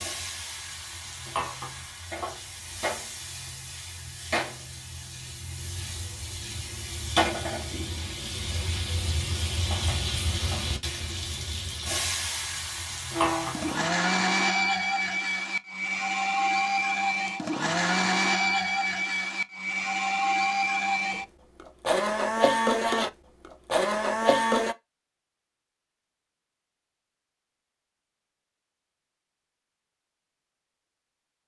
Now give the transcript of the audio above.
(no speech)